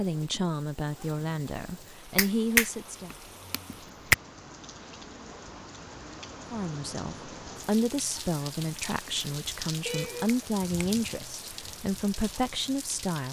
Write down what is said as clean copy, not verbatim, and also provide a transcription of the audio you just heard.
charm about the Orlando, and he who sits down finds himself under the spell of an attraction which comes from unflagging interest and from perfection of style.